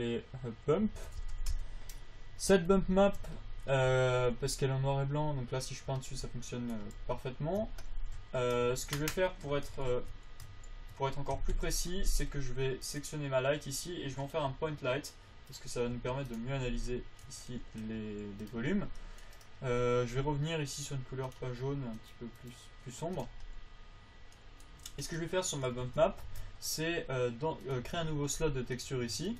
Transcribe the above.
Bump. Cette bump map, parce qu'elle est en noir et blanc, donc là si je peins dessus ça fonctionne parfaitement. Ce que je vais faire pour être encore plus précis, c'est que je vais sélectionner ma light ici et je vais en faire un point light, parce que ça va nous permettre de mieux analyser ici les volumes. Je vais revenir ici sur une couleur pas jaune, un petit peu plus sombre. Et ce que je vais faire sur ma bump map, c'est créer un nouveau slot de texture ici.